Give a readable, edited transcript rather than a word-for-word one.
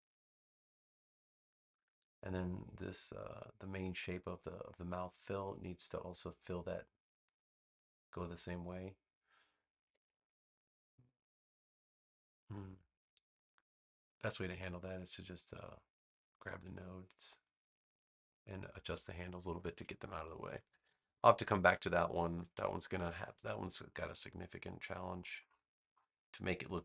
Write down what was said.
And then this, the main shape of the mouth fill needs to also fill that, go the same way. Best way to handle that is to just grab the nodes and adjust the handles a little bit to get them out of the way. I'll have to come back to that one. That one's got a significant challenge to make it look